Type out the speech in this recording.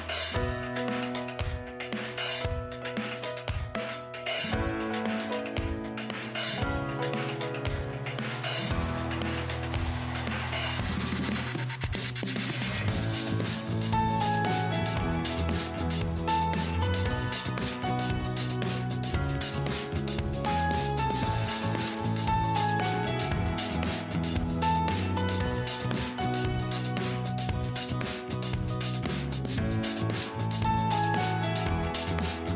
(no speech)